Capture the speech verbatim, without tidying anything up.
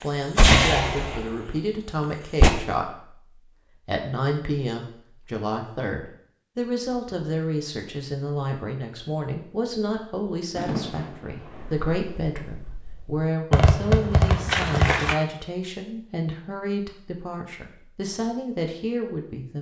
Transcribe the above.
Plans rejected for the repeated atomic cave shot at nine p m July third. The result of their researches in the library next morning was not wholly satisfactory. The great bedroom, where were so many signs of agitation and hurried departure, deciding that here would be the